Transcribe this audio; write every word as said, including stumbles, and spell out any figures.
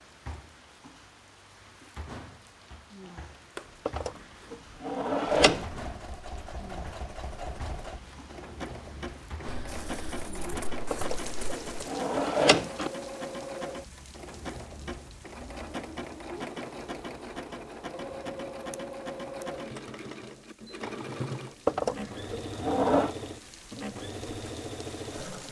(no speech)